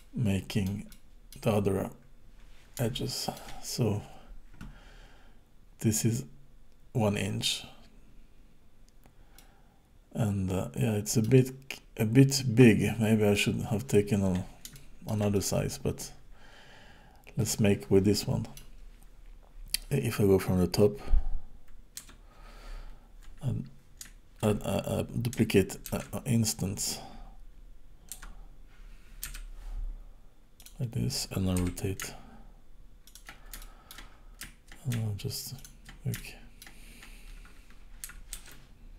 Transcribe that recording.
making the other edges. So this is 1 inch, and yeah, it's a bit big. Maybe I should have taken another size, but let's make with this one. If I go from the top and duplicate instance like this, and I rotate, and I'll just